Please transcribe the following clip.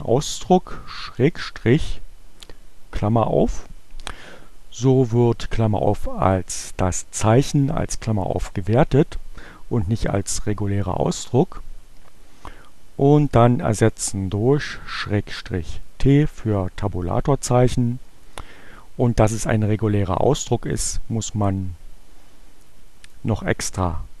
Ausdruck Schrägstrich Klammer auf. So wird Klammer auf als das Zeichen als Klammer auf gewertet und nicht als regulärer Ausdruck. Und dann ersetzen durch Schrägstrich T für Tabulatorzeichen. Und dass es ein regulärer Ausdruck ist, muss man noch extra